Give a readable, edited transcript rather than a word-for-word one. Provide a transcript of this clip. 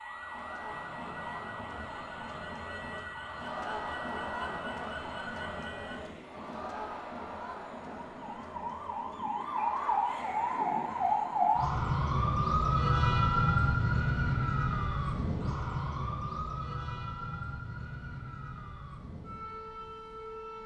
(no speech)